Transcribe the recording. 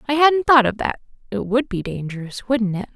I hadn't thought of that. It would be dangerous, wouldn't it?